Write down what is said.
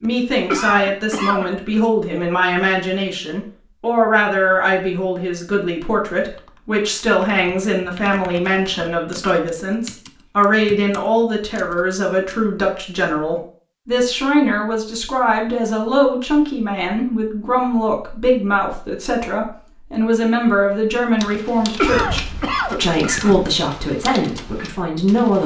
Methinks I at this moment behold him in my imagination, or rather I behold his goodly portrait, which still hangs in the family mansion of the Stuyvesants, arrayed in all the terrors of a true Dutch general. This Schreiner was described as a low, chunky man, with grum look, big mouth, etc., and was a member of the German Reformed Church, which I explored the shaft to its end, but could find no other